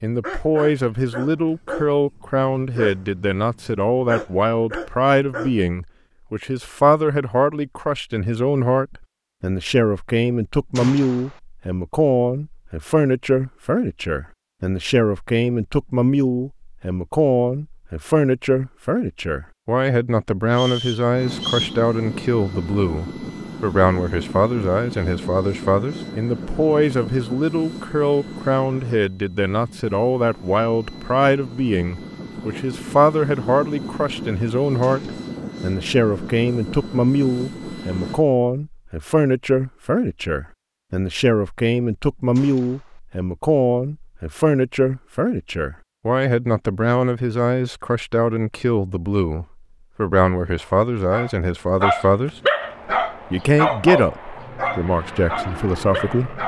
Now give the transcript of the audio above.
In the poise of his little curl-crowned head did there not sit all that wild pride of being, which his father had hardly crushed in his own heart? Then the sheriff came and took my mule, and my corn, and furniture. Then the sheriff came and took my mule, and my corn, and furniture. Why had not the brown of his eyes crushed out and killed the blue? For brown were his father's eyes, and his father's father's. In the poise of his little curl-crowned head did there not sit all that wild pride of being, which his father had hardly crushed in his own heart? Then the sheriff came and took my mule, and my corn, and furniture. Then the sheriff came and took my mule, and my corn, and furniture. Why had not the brown of his eyes crushed out and killed the blue? For brown were his father's eyes, and his father's father's. "You can't get up," remarks Jackson philosophically.